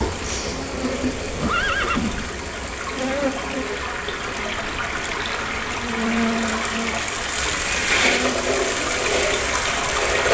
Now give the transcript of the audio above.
(no speech)